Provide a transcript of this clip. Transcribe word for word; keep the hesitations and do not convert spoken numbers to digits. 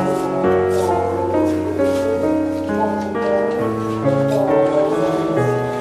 (no speech)